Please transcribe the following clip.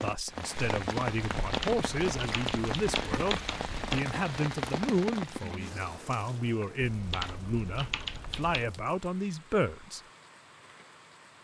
Thus, instead of riding upon horses as we do in this world, the inhabitants of the moon, for we now found we were in Madame Luna, fly about on these birds.